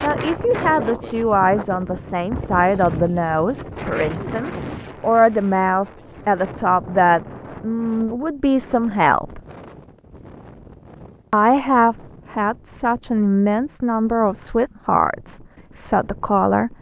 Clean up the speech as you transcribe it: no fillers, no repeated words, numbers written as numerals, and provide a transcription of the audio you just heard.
Now, if you have the two eyes on the same side of the nose, for instance, or the mouth at the top, that would be some help. I have had such an immense number of sweethearts, said the caller,